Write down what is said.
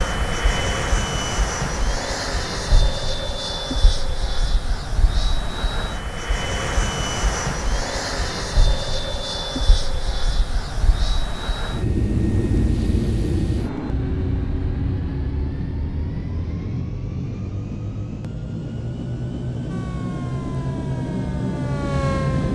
(no speech)